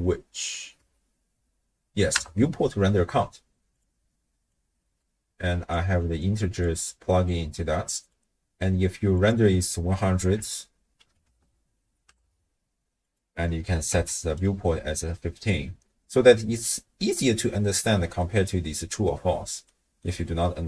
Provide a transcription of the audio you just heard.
which, yes, viewport render count. And I have the integers plugging into that. And if your render is 100, and you can set the viewport as a 15, so that it's easier to understand compared to this true or false. If you do not understand